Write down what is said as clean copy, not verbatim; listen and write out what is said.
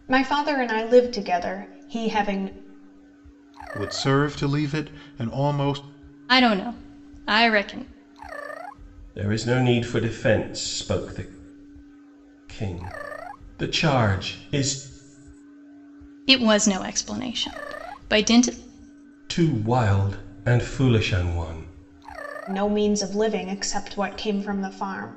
My father and I lived together, he having... Would serve to leave it an almost... I don't know. I reckon. There is no need for defense, spoke the king. The charge is... It was no explanation. By dint of... Too wild and foolish an one. No means of living except what came from the farm.